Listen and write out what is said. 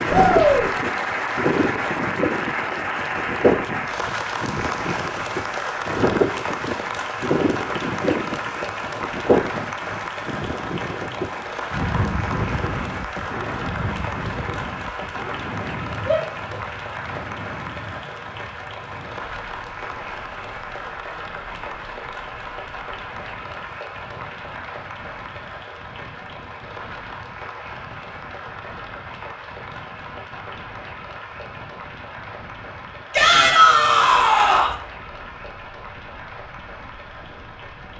(no speech)